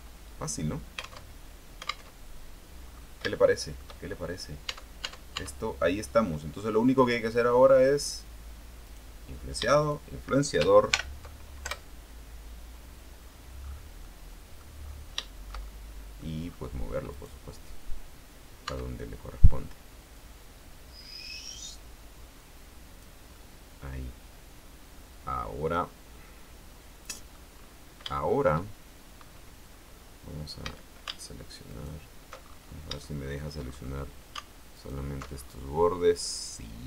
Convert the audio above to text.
Fácil, ¿no? ¿Qué le parece? ¿Qué le parece? Esto, ahí estamos. Entonces lo único que hay que hacer ahora es influenciador. Y pues moverlo, por supuesto, a donde le corresponde. Ahí. Ahora vamos a seleccionar. A ver si me deja seleccionar solamente estos bordes. Sí.